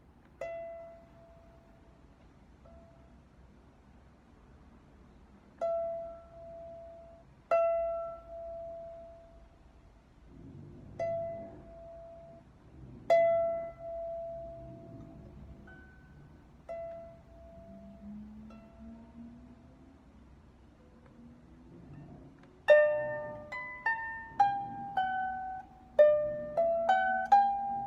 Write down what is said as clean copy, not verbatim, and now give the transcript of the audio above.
(no speech)